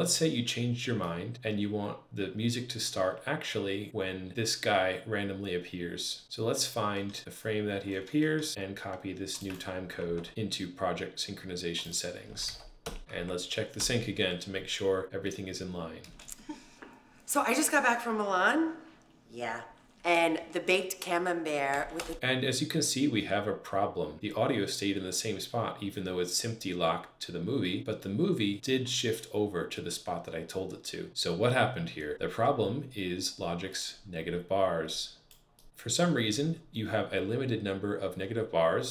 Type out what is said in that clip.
Let's say you changed your mind and you want the music to start actually when this guy randomly appears. So let's find the frame that he appears and copy this new time code into project synchronization settings. And let's check the sync again to make sure everything is in line. So I just got back from Milan. Yeah. And the baked camembert with the... And as you can see, we have a problem. The audio stayed in the same spot, even though it's SMPTE locked to the movie, but the movie did shift over to the spot that I told it to. So what happened here? The problem is Logic's negative bars. For some reason, you have a limited number of negative bars